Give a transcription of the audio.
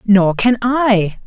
Nor can I.